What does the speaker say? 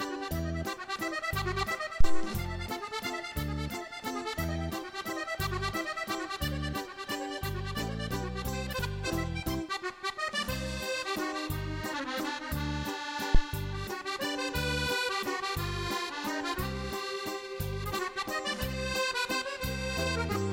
(no speech)